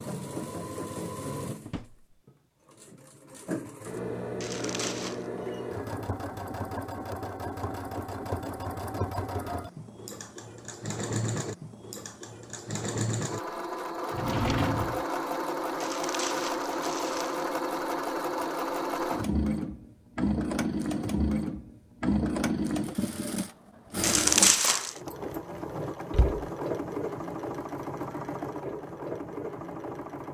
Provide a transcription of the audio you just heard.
(no speech)